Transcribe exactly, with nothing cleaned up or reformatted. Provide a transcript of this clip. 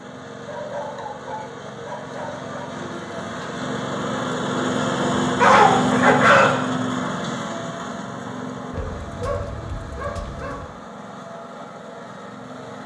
(no speech)